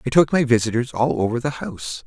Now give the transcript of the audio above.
I took my visitors all over the house.